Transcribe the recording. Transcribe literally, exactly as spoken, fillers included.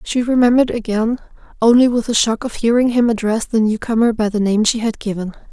She remembered again, only with the shock of hearing him address the newcomer by the name she had given.